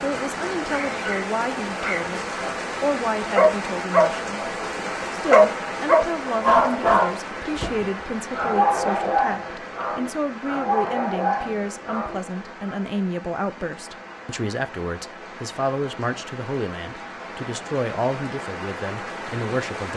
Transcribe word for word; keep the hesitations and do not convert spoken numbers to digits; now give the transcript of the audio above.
So it was unintelligible why he had told me, or why it had to be told in Russian. Still, Annika Vlovna and the others appreciated Prince Hippolyte's social tact, in so agreeably ending Pierre's unpleasant and unamiable outburst. Centuries afterwards, his followers marched to the Holy Land to destroy all who differed with them in the worship of the